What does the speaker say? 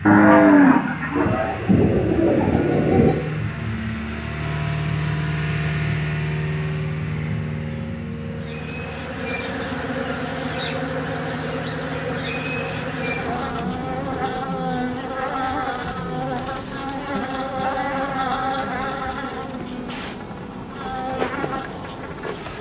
(no speech)